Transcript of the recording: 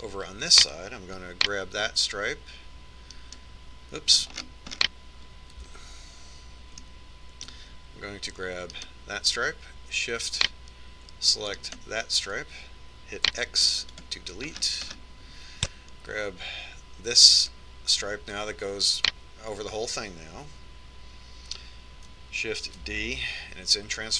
Over on this side, I'm going to grab that stripe. Oops. I'm going to grab that stripe, Shift, select that stripe, hit X to delete, grab this stripe now that goes over the whole thing now, Shift D, and it's in transform.